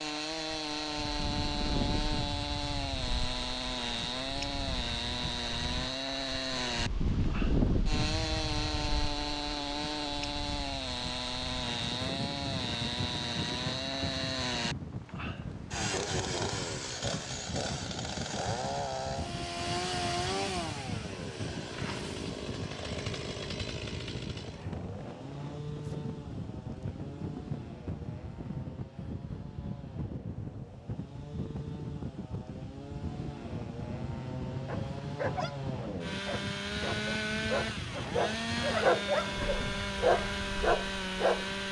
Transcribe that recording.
(no speech)